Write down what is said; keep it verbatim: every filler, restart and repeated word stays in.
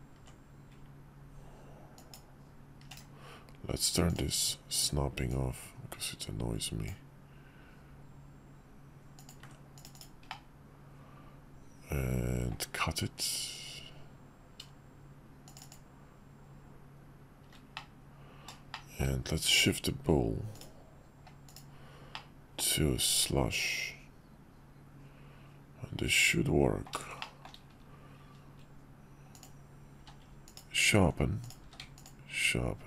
Let's turn this snapping off because it annoys me. And cut it. And let's shift the bowl to slush. And this should work. Sharpen, sharpen.